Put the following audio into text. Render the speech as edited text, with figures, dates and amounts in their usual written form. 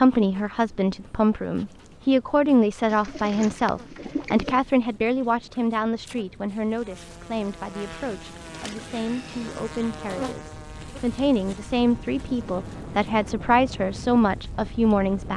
accompany her husband to the pump room. He accordingly set off by himself, and Catherine had barely watched him down the street when her notice was claimed by the approach of the same 2 open carriages, containing the same 3 people that had surprised her so much a few mornings back.